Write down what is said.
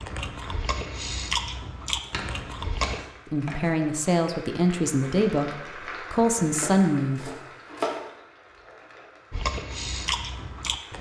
In comparing the sales with the entries in the daybook, Coulson's Sun Moon